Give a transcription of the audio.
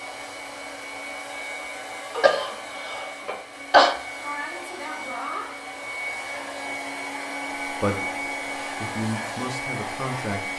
But if you must have a contract